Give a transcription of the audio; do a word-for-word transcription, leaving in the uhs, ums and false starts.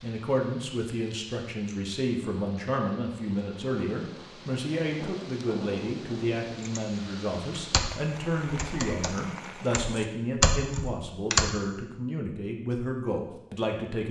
In accordance with the instructions received from Moncharmin a few minutes earlier, Mercier took the good lady to the acting manager's office and turned the key on her, thus making it impossible for her to communicate with her ghost. I'd like to take